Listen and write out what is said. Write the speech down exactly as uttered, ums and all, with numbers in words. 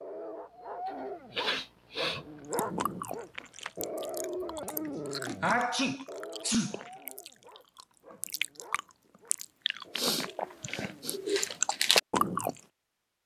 Achim!